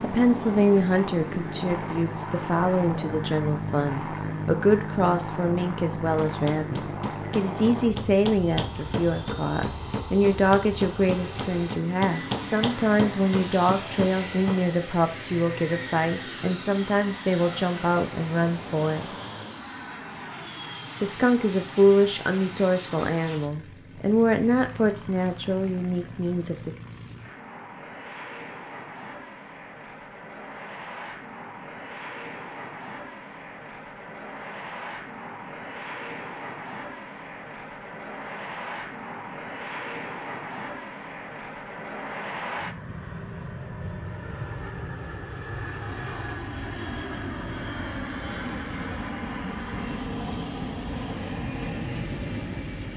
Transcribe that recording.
A Pennsylvania hunter contributes the following to the general fund: a good cross for mink as well as rabbit. It is easy sailing after a few are caught, and your dog is your greatest friend you have. Sometimes when your dog trails in near the pups you will get a fight, and sometimes they will jump out and run for it. The skunk is a foolish, unresourceful animal, and were it not for its natural, unique means of